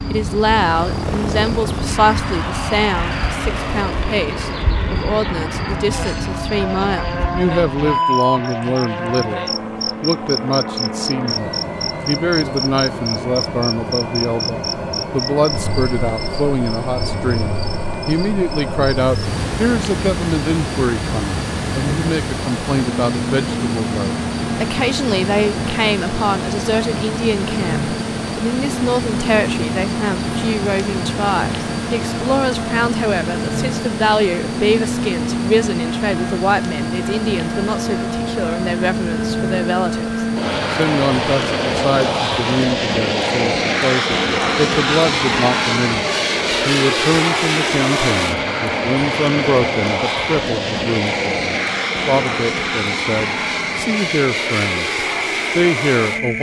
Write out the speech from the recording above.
It is loud and resembles precisely the sound of a 6-pound piece of ordnance at a distance of 3 miles. You have lived long and learned little, looked at much and seen little. He buries the knife in his left arm above the elbow. The blood spurted out, flowing in a hot stream. He immediately cried out, "Here's a government inquiry coming, and we make a complaint about a vegetable garden." Occasionally they came upon a deserted Indian camp, but in this northern territory they found few roving tribes. The explorers found, however, that since the value of beaver skins had risen in trade with the white men, these Indians were not so particular in their reverence for their relatives. Simeon touched the sides of the wound together so as to close it, but the blood did not diminish. He returned from the campaign with limbs unbroken but crippled with rheumatism. Thought a bit, then said, "See there, friend, stay here a while."